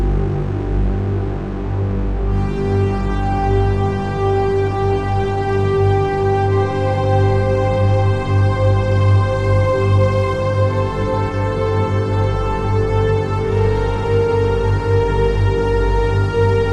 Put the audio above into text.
(no speech)